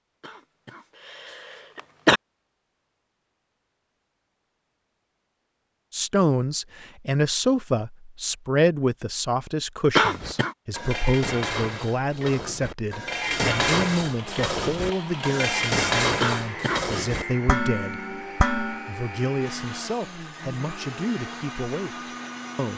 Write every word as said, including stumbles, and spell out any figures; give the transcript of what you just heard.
stones, and a sofa spread with the softest cushions. His proposals were gladly accepted, and in a moment the whole of the garrison sank down as if they were dead. Virgilius himself had much ado to keep awake. Oh,